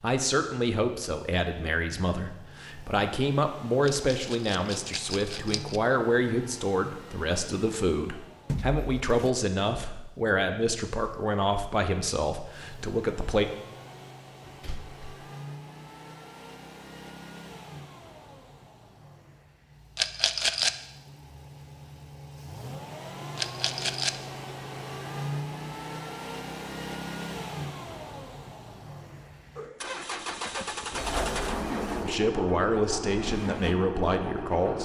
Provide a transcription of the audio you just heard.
"I certainly hope so," added Mary's mother. "But I came up more especially now, Mr. Swift, to inquire where you had stored the rest of the food. Haven't we troubles enough?" Whereat Mr. Parker went off by himself to look at the plate. Ship or wireless station that may reply to your calls.